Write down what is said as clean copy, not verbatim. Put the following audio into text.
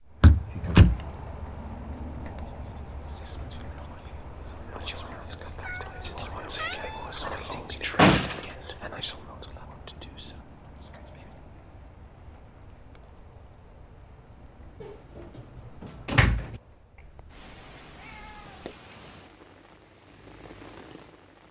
(no speech)